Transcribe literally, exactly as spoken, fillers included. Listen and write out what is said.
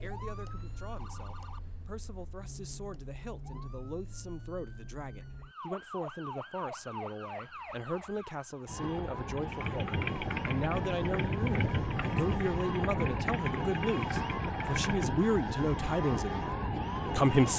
Ere the other could withdraw himself, Percival thrust his sword to the hilt into the loathsome throat of the dragon. He went forth into the forest some little way, and heard from the castle the singing of a joyful folk. And now that I know you live, I go to your lady mother to tell her the good news, for she is weary to know tidings of you. Come himself.